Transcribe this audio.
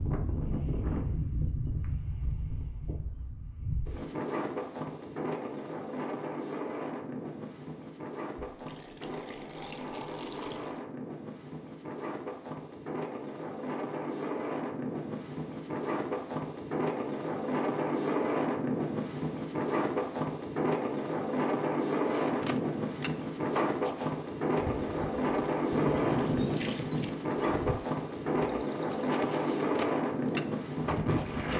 (no speech)